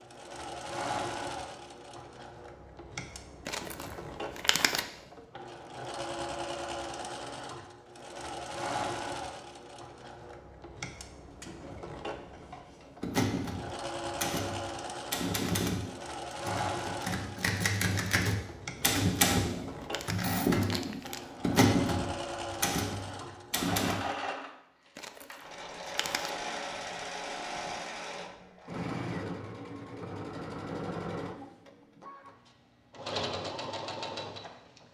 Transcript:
(no speech)